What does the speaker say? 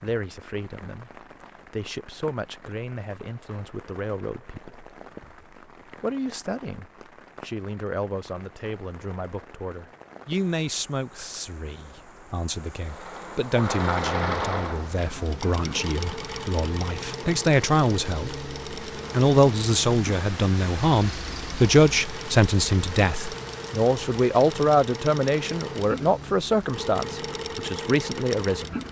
Larry's afraid of them. They ship so much grain they have influence with the railroad people. What are you studying? She leaned her elbows on the table and drew my book toward her. You may smoke 3, answered the king, but don't imagine that I will therefore grant you your life. Next day a trial was held, and although the soldier had done no harm, the judge sentenced him to death. Nor should we alter our determination were it not for a circumstance which has recently arisen.